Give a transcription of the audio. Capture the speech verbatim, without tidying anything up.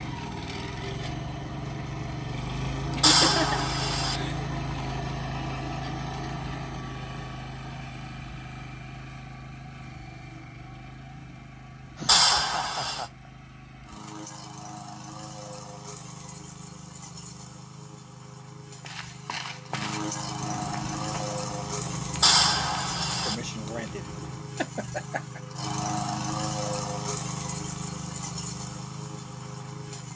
Permission granted.